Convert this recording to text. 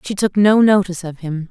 She took no notice of him.